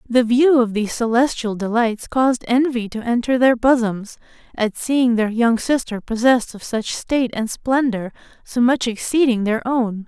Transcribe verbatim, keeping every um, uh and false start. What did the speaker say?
The view of these celestial delights caused envy to enter their bosoms, at seeing their young sister possessed of such state and splendor, so much exceeding their own.